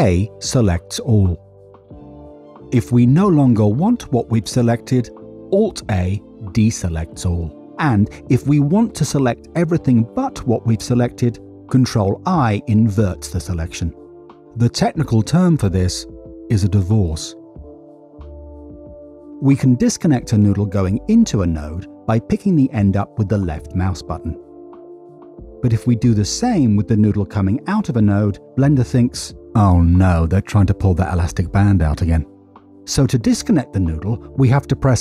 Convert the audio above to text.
A selects all. If we no longer want what we've selected, Alt-A deselects all. And if we want to select everything but what we've selected, Control-I inverts the selection. The technical term for this is a divorce. We can disconnect a noodle going into a node by picking the end up with the left mouse button. But if we do the same with the noodle coming out of a node, Blender thinks, oh no, they're trying to pull that elastic band out again. So to disconnect the noodle, we have to press